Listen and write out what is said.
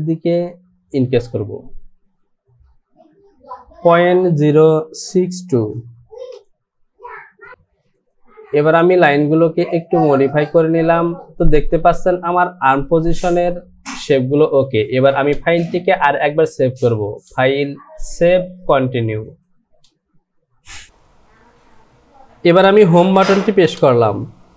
দিকে ইনকেস করব 0.062 এবার আমি লাইনগুলোকে একটু মডিফাই করে নিলাম তো দেখতে পাচ্ছেন আমার আর্ম পজিশনের শেপগুলো ওকে এবার আমি ফাইলটিকে আর একবার সেভ করব ফাইল সেভ কন্টিনিউ এবার আমি হোম বাটনটি প্রেস করলাম